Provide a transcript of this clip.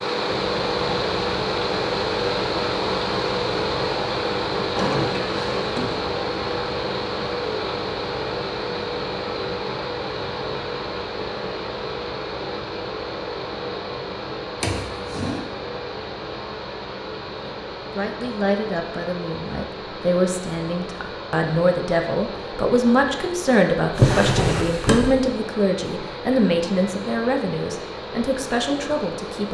Brightly lighted up by the moonlight, they were standing tall. God nor the devil, but was much concerned about the question of the improvement of the clergy and the maintenance of their revenues, and took special trouble to keep